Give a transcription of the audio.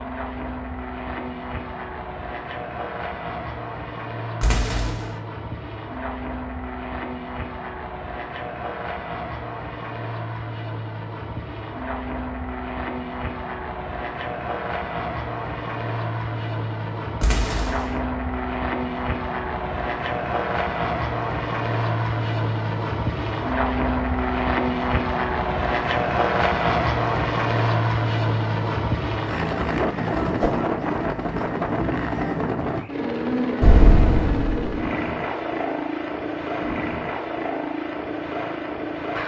(no speech)